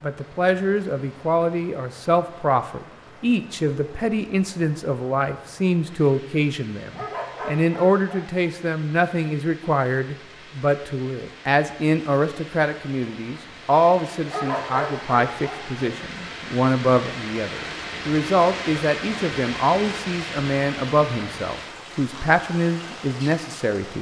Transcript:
but the pleasures of equality are self-proffered. Each of the petty incidents of life seems to occasion them, and in order to taste them, nothing is required but to live. As in aristocratic communities, all the citizens occupy fixed positions, one above the other. The result is that each of them always sees a man above himself, whose patronage is necessary to